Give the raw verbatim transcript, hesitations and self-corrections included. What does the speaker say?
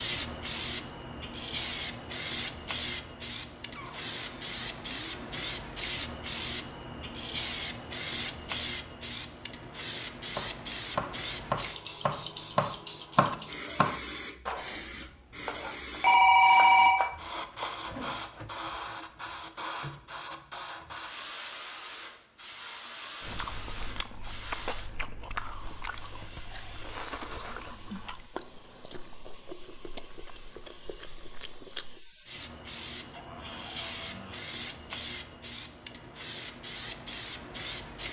(no speech)